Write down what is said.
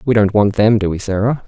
We don't want them, do we, Sarah?